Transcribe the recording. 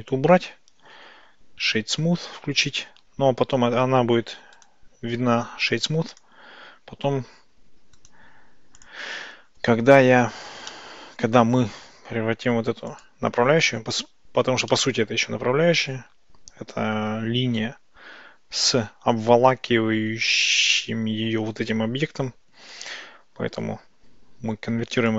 убрать. Shade Smooth включить. Ну а потом она будет видна Shade Smooth. Потом, когда мы превратим вот эту направляющую, потому что по сути это еще направляющая, это линия с обволакивающим ее вот этим объектом. Поэтому мы конвертируем